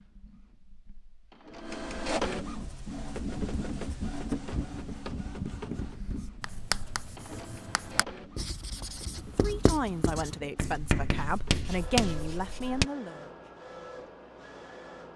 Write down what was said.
3 times I went to the expense of a cab, and again you left me in the lurch.